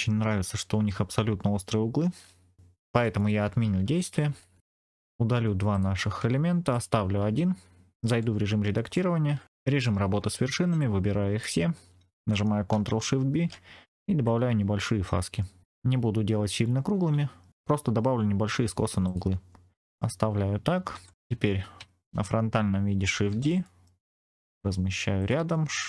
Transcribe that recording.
очень нравится, что у них абсолютно острые углы. Поэтому я отменю действие. Удалю 2 наших элемента, оставлю 1. Зайду в режим редактирования. Режим работы с вершинами, выбираю их все. Нажимаю Ctrl-Shift-B и добавляю небольшие фаски. Не буду делать сильно круглыми, просто добавлю небольшие скосанные углы. Оставляю так. Теперь на фронтальном виде Shift-D. Размещаю рядом,